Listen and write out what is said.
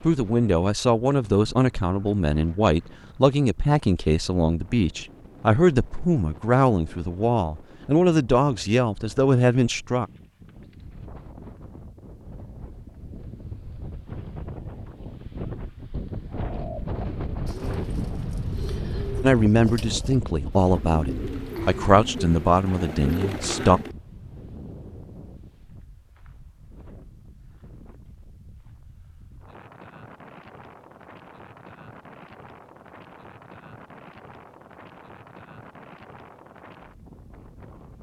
Through the window, I saw one of those unaccountable men in white lugging a packing case along the beach. I heard the puma growling through the wall, and one of the dogs yelped as though it had been struck. And I remember distinctly all about it. I crouched in the bottom of the dinghy, stuck.